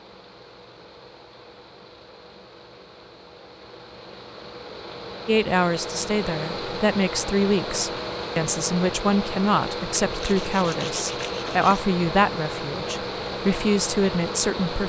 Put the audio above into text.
8 hours to stay there. That makes 3 weeks. Chances in which one cannot, except through cowardice. I offer you that refuge. Refuse to admit certain